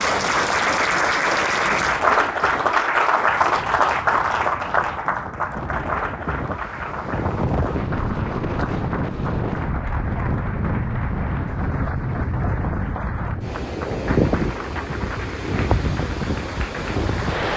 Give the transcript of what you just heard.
(no speech)